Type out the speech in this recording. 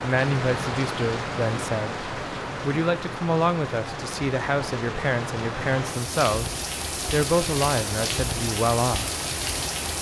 Manny invites Sidisto, then said, "Would you like to come along with us to see the house of your parents and your parents themselves? They are both alive and are said to be well off."